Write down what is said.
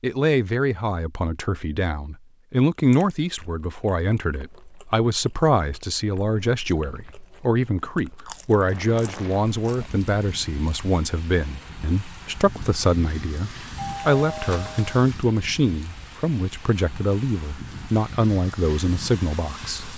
It lay very high upon a turfy down. In looking northeastward before I entered it, I was surprised to see a large estuary, or even creek, where I judged Wandsworth and Battersea must once have been, and, struck with a sudden idea, I left her and turned to a machine from which projected a lever, not unlike those in a signal box.